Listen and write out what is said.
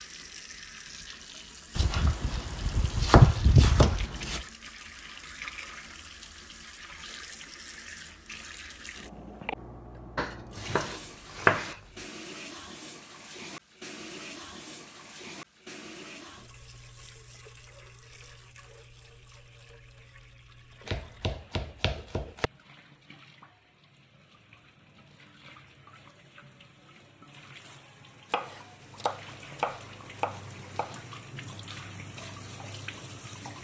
(no speech)